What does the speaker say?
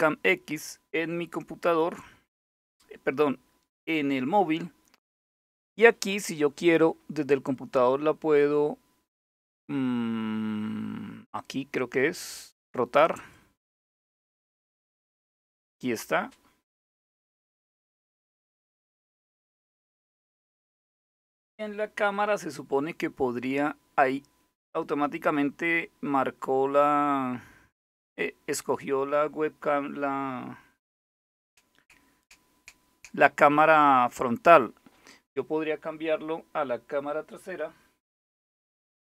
webcam X en mi computador, en el móvil. Y aquí, si yo quiero, desde el computador la puedo, aquí creo que es rotar. Aquí está. En la cámara se supone que podría, ahí automáticamente marcó escogió la webcam, la cámara frontal. Yo podría cambiarlo a la cámara trasera.